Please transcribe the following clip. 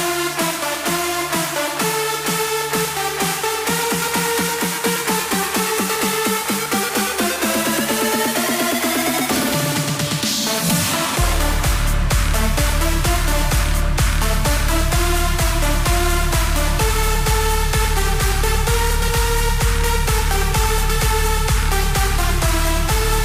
(no speech)